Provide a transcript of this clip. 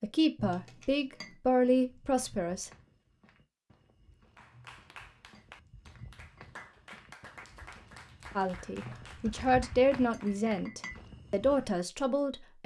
A keeper, big, burly, prosperous. Which Herd dared not resent. Their daughters troubled